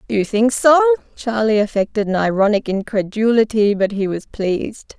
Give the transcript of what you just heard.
You think so? Charlie affected an ironic incredulity, but he was pleased.